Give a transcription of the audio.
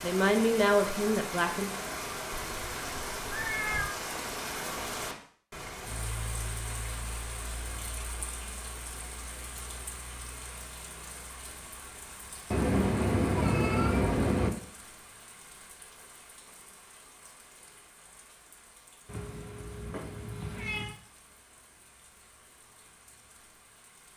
Remind me now of him that blackened.